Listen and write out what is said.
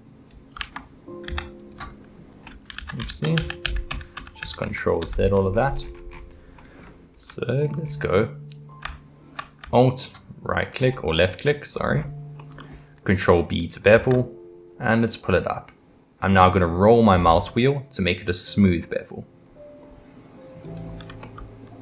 Oopsie. Just Control Z all of that. So let's go Alt right click or left click, sorry. Control B to bevel, and let's pull it up. I'm now going to roll my mouse wheel to make it a smooth bevel.